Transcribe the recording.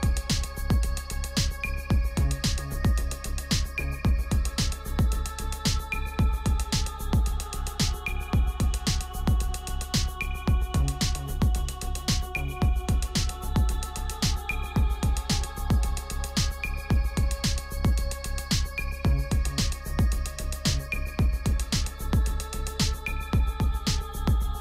(no speech)